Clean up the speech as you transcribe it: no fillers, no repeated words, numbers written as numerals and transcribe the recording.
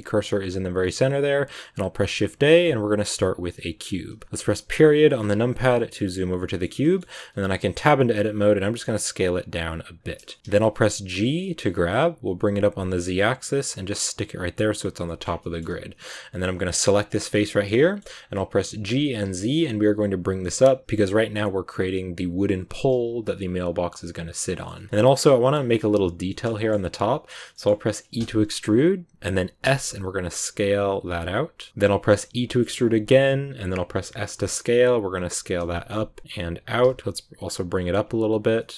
cursor is in the very center there, and I'll press Shift A, and we're going to start with a cube. Let's press period on the numpad to zoom over to the cube, and then I can tab into edit mode, and I'm just going to scale it down a bit. Then I'll press G to grab. We'll bring it up on the Z axis and just stick it right there so it's on the top of the grid. And then I'm going to select this face right here, and I'll press G and Z, and we are going to bring this up because right now we're creating the wooden pole that the mailbox is going to sit on. And then also I want to make a little detail here on the top, so I'll press E to extrude, and then S, and we're going to scale that out. Then I'll press E to extrude again, and then I'll press S to scale. We're going to scale that up and out. Let's also bring it up a little bit.